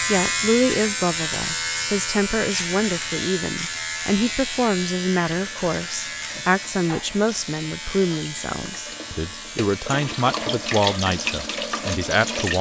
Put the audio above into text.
Yet Louis is lovable, his temper is wonderfully even, and he performs as a matter of course acts on which most men would plume themselves. He retains much of its wild nature, and is apt to